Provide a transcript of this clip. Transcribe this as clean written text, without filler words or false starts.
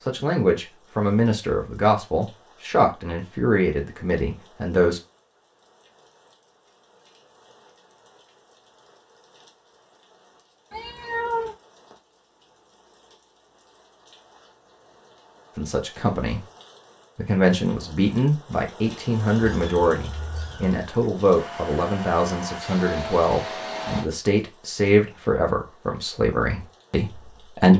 Such language from a minister of the gospel shocked and infuriated the committee and those in such company. The convention was beaten by 1,800 majority in a total vote of 11,612, and the state saved forever from slavery. And